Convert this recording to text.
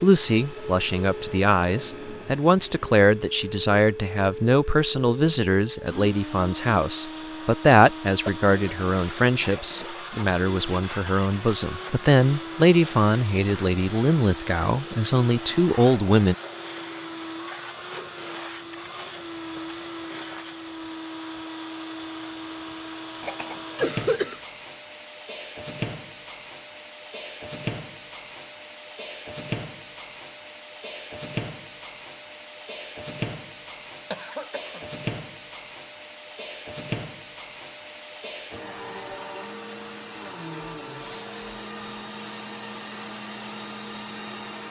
Lucy, blushing up to the eyes, had once declared that she desired to have no personal visitors at Lady Fawn's house, but that, as regarded her own friendships, the matter was one for her own bosom. But then, Lady Fawn hated Lady Linlithgow as only two old women